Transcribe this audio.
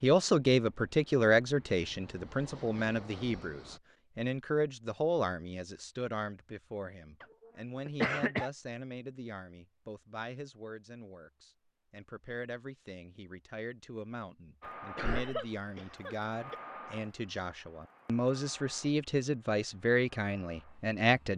He also gave a particular exhortation to the principal men of the Hebrews, and encouraged the whole army as it stood armed before him. And when he had thus animated the army, both by his words and works, and prepared everything, he retired to a mountain, and committed the army to God and to Joshua. Moses received his advice very kindly, and acted